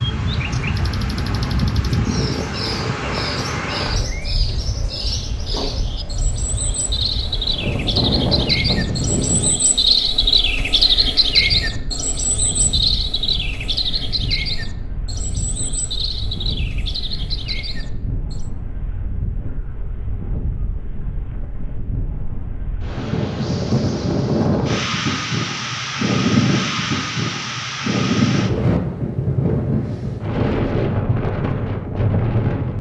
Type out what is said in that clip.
(no speech)